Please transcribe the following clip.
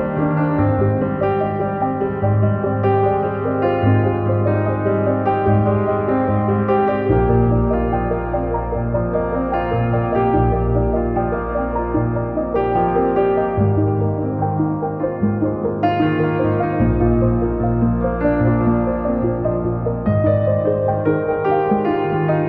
(no speech)